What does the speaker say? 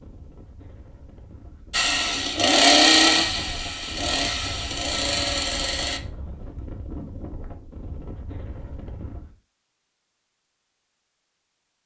(no speech)